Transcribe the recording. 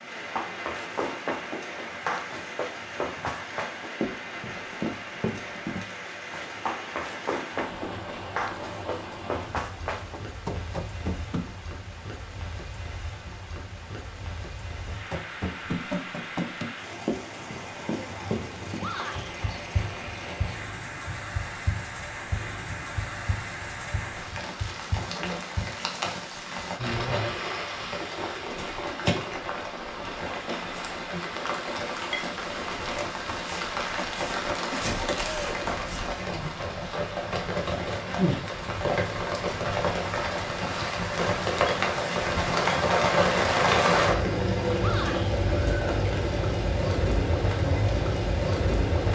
(no speech)